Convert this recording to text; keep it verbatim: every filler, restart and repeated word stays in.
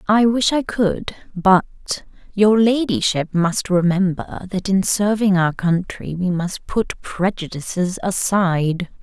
I wish I could, but your ladyship must remember that in serving our country we must put prejudices aside.